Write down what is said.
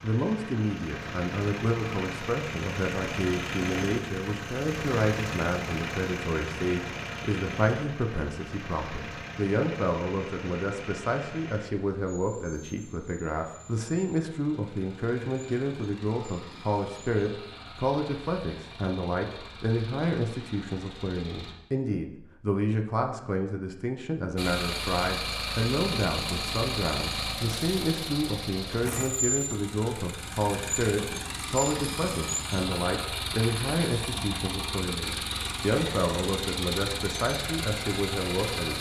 The most immediate and unequivocal expression of that archaic human nature which characterizes man from the predatory stage is the fighting propensity proper. The young fellow looked at Modeste precisely as he would have looked at a cheap lithograph. The same is true of the encouragement given to the growth of college spirit, college athletics, and the like in the higher institutions of learning. Indeed, the leisure class claims a distinction as a matter of pride, and no doubt with some grounds. The same is true of the encouragement given to the growth of college spirit, college athletics, and the like in the higher institutions of learning. The young fellow looked at Modeste precisely as he would have looked at a